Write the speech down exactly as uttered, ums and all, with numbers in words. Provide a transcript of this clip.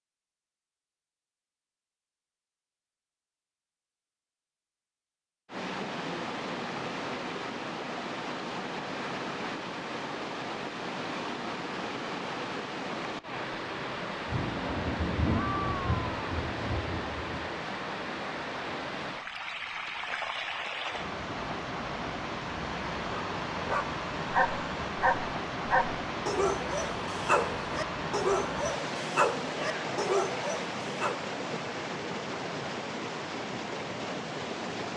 (no speech)